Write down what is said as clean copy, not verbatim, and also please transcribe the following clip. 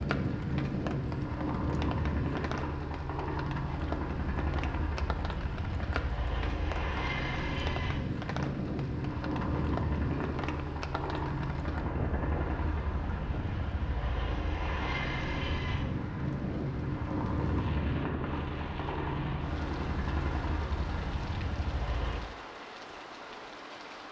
(no speech)